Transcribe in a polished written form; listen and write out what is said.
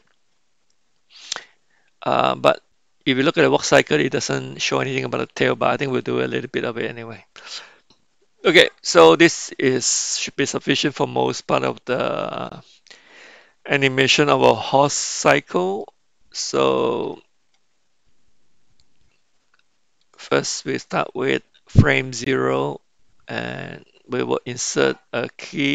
But if you look at the work cycle, it doesn't show anything about the tail, but I think we'll do a little bit of it anyway. Okay, so this should be sufficient for most part of the animation of a horse cycle. So first we start with frame 0, and we will insert a key